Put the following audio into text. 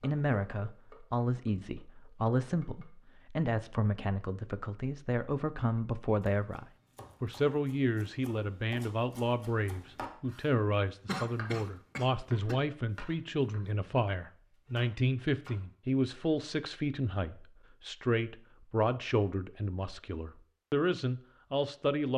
In America, all is easy, all is simple, and as for mechanical difficulties, they are overcome before they arrive. For several years, he led a band of outlaw braves who terrorized the southern border, lost his wife and 3 children in a fire. 1915, he was full 6 feet in height, straight, broad-shouldered, and muscular. If there isn't, I'll study law